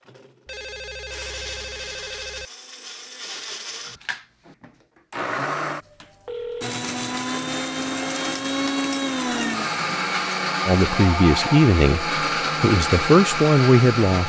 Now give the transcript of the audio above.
On the previous evening, it was the first one we had lost.